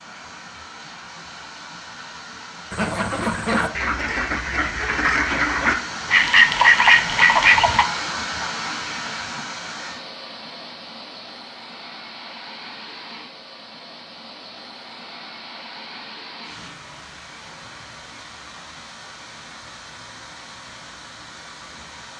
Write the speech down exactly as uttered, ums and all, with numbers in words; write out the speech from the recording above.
(no speech)